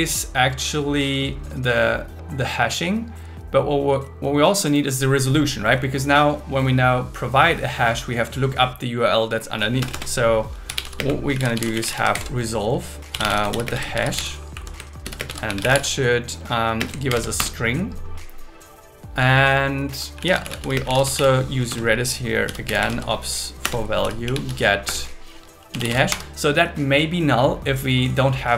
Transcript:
is actually the hashing, but what we also need is the resolution, right? Because now when we now provide a hash, we have to look up the URL that's underneath. So what we're gonna do is have resolve with the hash, and that should give us a string. And yeah, we also use Redis here again, ops for value, get the hash. So that may be null if we don't have